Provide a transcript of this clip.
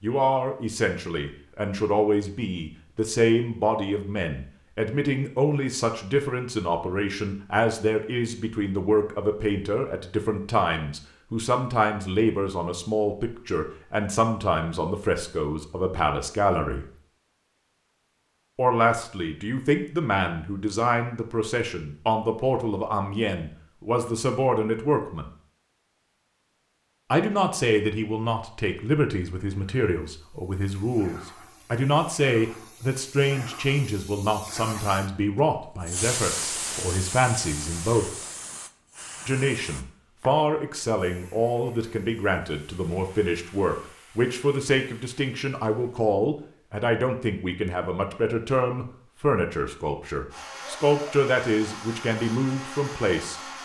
You are, essentially, and should always be, the same body of men, admitting only such difference in operation as there is between the work of a painter at different times, who sometimes labors on a small picture and sometimes on the frescoes of a palace gallery. Or lastly, do you think the man who designed the procession on the portal of Amiens was the subordinate workman? I do not say that he will not take liberties with his materials or with his rules. I do not say that strange changes will not sometimes be wrought by his efforts or his fancies in both. Imagination, far excelling all that can be granted to the more finished work, which for the sake of distinction I will call, and I don't think we can have a much better term, furniture sculpture. Sculpture, that is, which can be moved from place